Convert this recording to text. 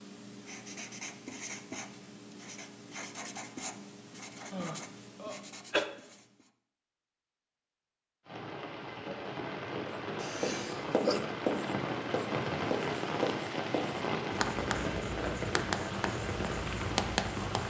(no speech)